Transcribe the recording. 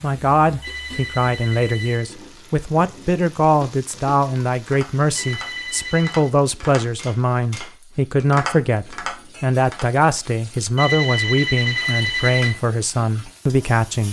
"My God," he cried in later years, "with what bitter gall didst thou in thy great mercy sprinkle those pleasures of mine!" He could not forget, and at Tagaste his mother was weeping and praying for her son to be catching.